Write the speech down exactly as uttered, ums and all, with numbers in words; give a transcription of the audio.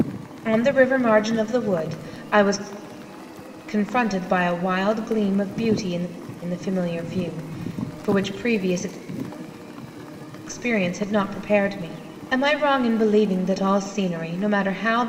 On the river margin of the wood, I was confronted by a wild gleam of beauty in, in the familiar view, for which previous experience had not prepared me. Am I wrong in believing that all scenery, no matter how